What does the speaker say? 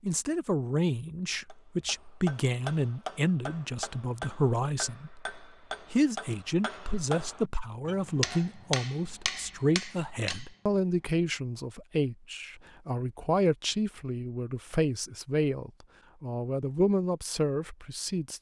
Instead of a range, which began and ended just above the horizon, his agent possessed the power of looking almost straight ahead. All indications of age are required chiefly where the face is veiled, or where the woman observed proceeds